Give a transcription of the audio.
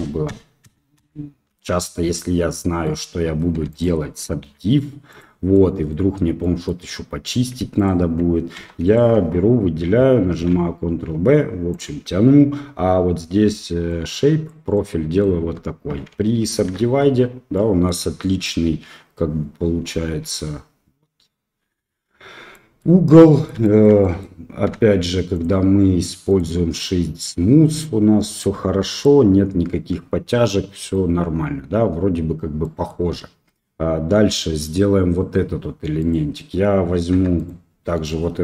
часто, если я знаю, что я буду делать сабдив, вот, и вдруг мне, по-моему, что-то еще почистить надо будет, я беру, выделяю, нажимаю Ctrl-B, в общем, тяну, а вот здесь shape, профиль делаю вот такой. При сабдивайде, да, у нас отличный, как бы получается, угол. Опять же, когда мы используем Shade Smooth, у нас все хорошо, нет никаких подтяжек, все нормально, да, вроде бы как бы похоже. Дальше сделаем вот этот вот элементик. Я возьму также вот